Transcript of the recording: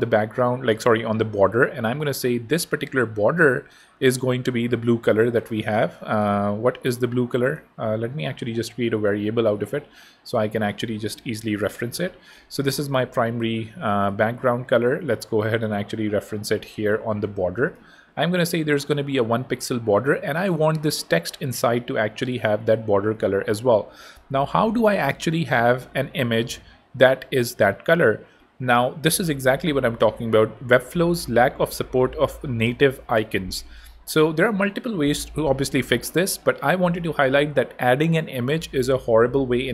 the background, on the border, and I'm going to say this particular border is going to be the blue color that we have. What is the blue color? Let me actually just create a variable out of it so I can actually just easily reference it. So this is my primary background color. Let's go ahead and actually reference it here on the border. I'm going to say there's going to be a 1 pixel border, and I want this text inside to actually have that border color as well. Now, how do I actually have an image that is that color? Now, this is exactly what I'm talking about. Webflow's lack of support of native icons. So there are multiple ways to obviously fix this, but I wanted to highlight that adding an image is a horrible way